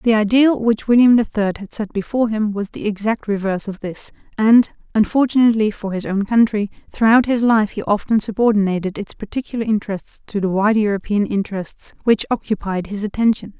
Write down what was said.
The ideal which William III had set before him was the exact reverse of this, and, unfortunately for his own country, throughout his life he often subordinated its particular interests to the wider European interests which occupied his attention.